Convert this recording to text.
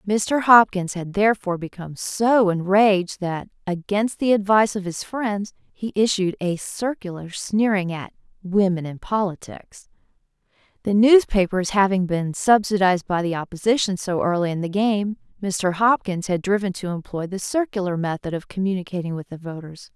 Mr. Hopkins had therefore become so enraged that, against the advice of his friends, he issued a circular sneering at women in politics. The newspapers having been subsidized by the opposition so early in the game, Mr. Hopkins had driven to employ the circular method of communicating with the voters.